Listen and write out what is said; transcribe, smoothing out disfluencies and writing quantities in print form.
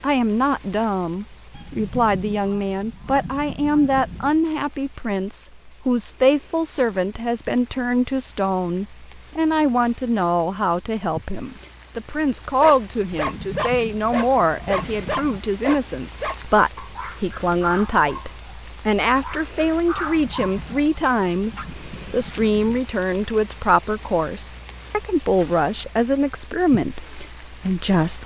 "I am not dumb," replied the young man, "but I am that unhappy prince whose faithful servant has been turned to stone, and I want to know how to help him." The prince called to him to say no more, as he had proved his innocence, but he clung on tight, and after failing to reach him 3 times, the stream returned to its proper course. Second bulrush as an experiment, and just